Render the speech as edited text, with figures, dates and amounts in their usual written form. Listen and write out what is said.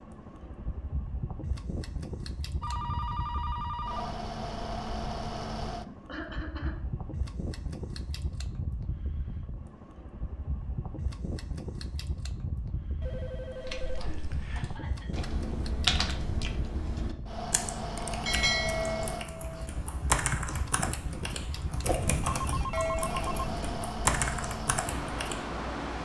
(no speech)